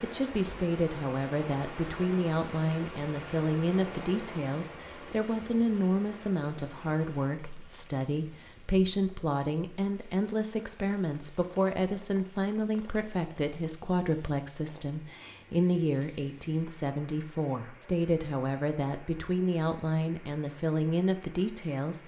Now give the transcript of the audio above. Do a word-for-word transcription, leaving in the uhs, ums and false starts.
It should be stated, however, that between the outline and the filling in of the details, there was an enormous amount of hard work, study, patient plotting, and endless experiments before Edison finally perfected his quadruplex system in the year eighteen seventy-four. Stated, however, that between the outline and the filling in of the details,